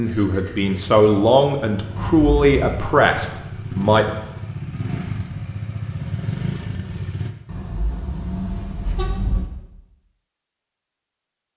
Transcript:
who had been so long and cruelly oppressed might